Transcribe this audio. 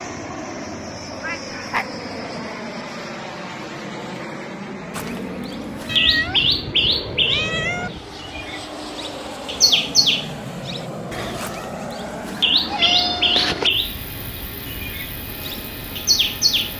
(no speech)